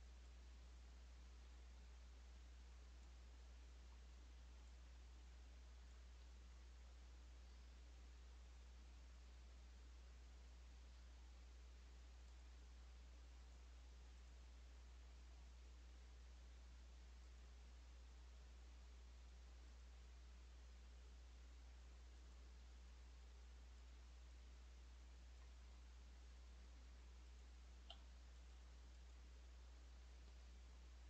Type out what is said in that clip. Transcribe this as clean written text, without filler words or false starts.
(no speech)